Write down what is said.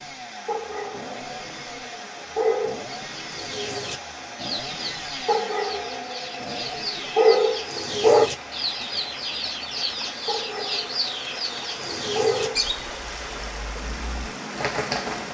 (no speech)